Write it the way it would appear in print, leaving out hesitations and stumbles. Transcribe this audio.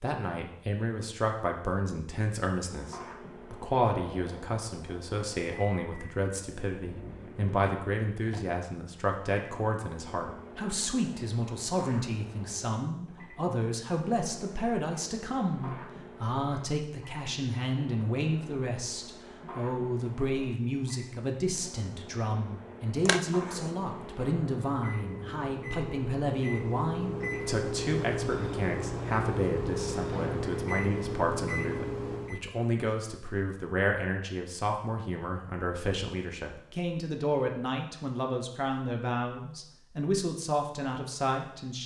That night, Amory was struck by Burns' intense earnestness, a quality he was accustomed to associate only with the dread stupidity, and by the great enthusiasm that struck dead chords in his heart. How sweet is mortal sovereignty, think some. Others, how blessed the paradise to come. Ah, take the cash in hand and wave the rest. Oh, the brave music of a distant drum. And David's looks are locked, but in divine, high piping Pelevi with wine. It took 2 expert mechanics half a day to disassemble it into its minutest parts and remove it, which only goes to prove the rare energy of sophomore humor under efficient leadership. Came to the door at night when lovers crowned their vows, and whistled soft and out of sight, and